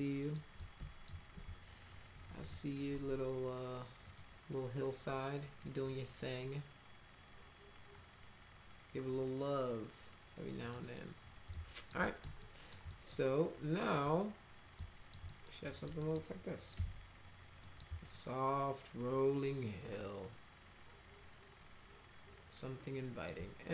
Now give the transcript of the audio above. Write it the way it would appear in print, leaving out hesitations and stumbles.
you. I see you, little hillside. You're doing your thing. Give a little love every now and then. Alright. So now we should have something that looks like this. A soft rolling hill. Something inviting.